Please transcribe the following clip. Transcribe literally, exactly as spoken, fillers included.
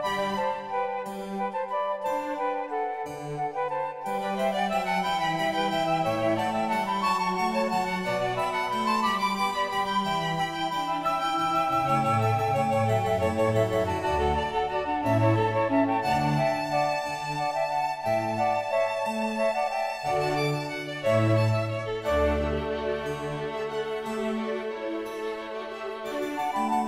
(no speech)